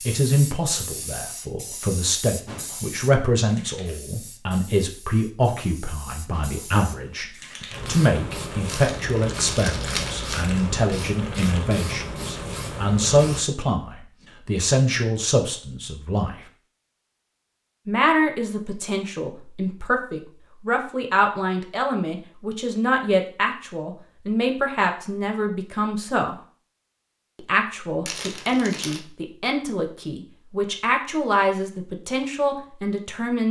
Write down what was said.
It is impossible, therefore, for the state, which represents all and is preoccupied by the average, to make effectual experiments and intelligent innovations, and so supply the essential substance of life. Matter is the potential, imperfect, roughly outlined element which is not yet actual and may perhaps never become so. The actual, the energy, the entelechy, which actualizes the potential and determines